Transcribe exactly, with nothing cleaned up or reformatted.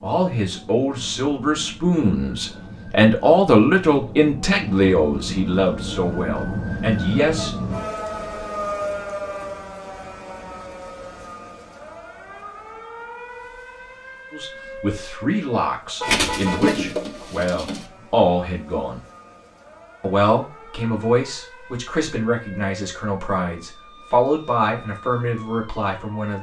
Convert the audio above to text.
all his old silver spoons, and all the little intaglios he loved so well. And yes, with three locks, in which, well, all had gone. Well, came a voice which Crispin recognized as Colonel Pride's, followed by an affirmative reply from one of